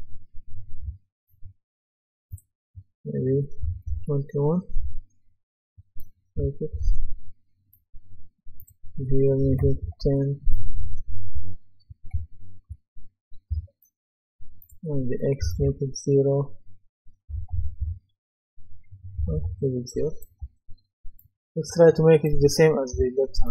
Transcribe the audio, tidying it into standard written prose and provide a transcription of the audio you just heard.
maybe 21 like it. Here maybe 10 and the x make it 0. Oh, make it 0. Let's try to make it the same as the left hand.